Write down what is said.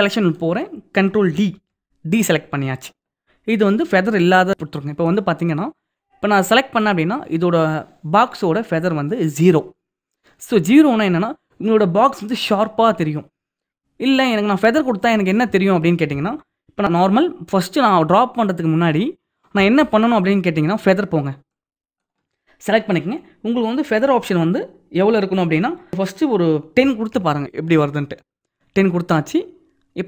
Selection போகிறேன், control D select பண்ணியாச்சு. இது வந்து ஃபெதர் இல்லாத கொடுத்துருங்க. இப்போ வந்து பார்த்தீங்கன்னா இப்போ நான் செலக்ட் பண்ணேன் அப்படின்னா இதோட பாக்ஸோட ஃபெதர் வந்து 0. ஸோ 0னா என்னென்னா உங்களோட பாக்ஸ் வந்து ஷார்ப்பாக தெரியும். இல்லை எனக்கு நான் ஃபெதர் கொடுத்தா எனக்கு என்ன தெரியும் அப்படின்னு கேட்டிங்கன்னா, இப்போ நான் நார்மல் ஃபஸ்ட்டு நான் ட்ராப் பண்ணுறதுக்கு முன்னாடி நான் என்ன பண்ணணும் அப்படின்னு கேட்டிங்கன்னா, ஃபெதர் போங்க, செலக்ட் பண்ணிக்கங்க. உங்களுக்கு வந்து ஃபெதர் ஆப்ஷன் வந்து எவ்வளோ இருக்கணும் அப்படின்னா ஃபஸ்ட்டு ஒரு 10 கொடுத்து பாருங்கள் எப்படி வருதுன்ட்டு. 10 கொடுத்தாச்சு. இப்போ